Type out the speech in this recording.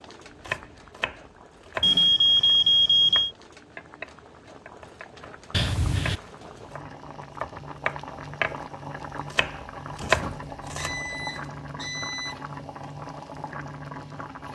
(no speech)